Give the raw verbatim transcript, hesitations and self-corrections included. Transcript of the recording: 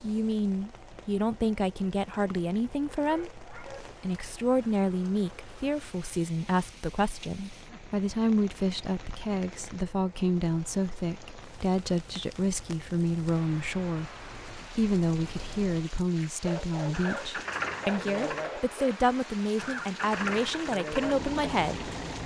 You mean, you don't think I can get hardly anything for him? An extraordinarily meek, fearful Susan asked the question. By the time we'd fished out the kegs, the fog came down so thick, Dad judged it risky for me to row him ashore, even though we could hear the ponies stamping on the beach. I'm here, but so dumb with amazement and admiration that I couldn't open my head.